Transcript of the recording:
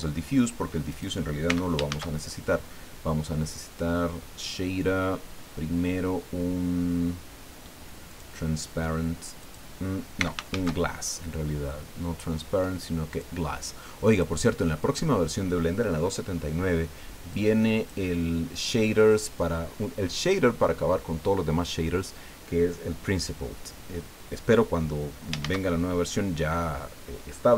el diffuse, porque el diffuse en realidad no lo vamos a necesitar. Vamos a necesitar shader, primero un transparent, no, un glass en realidad, no transparent sino que glass. Oiga, por cierto, en la próxima versión de Blender, en la 2.79, viene el shader para acabar con todos los demás shaders, que es el Principled. Espero cuando venga la nueva versión ya estable.